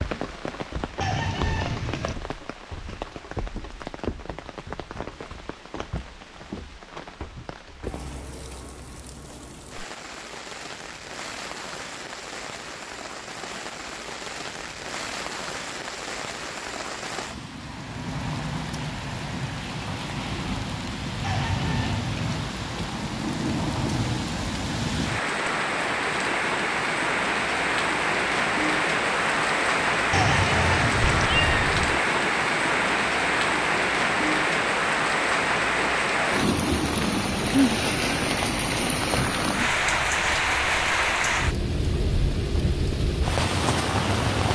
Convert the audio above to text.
(no speech)